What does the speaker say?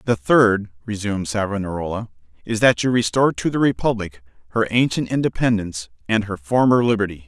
The third, resumed Savonarola, is that you restore to the Republic her ancient independence and her former liberty.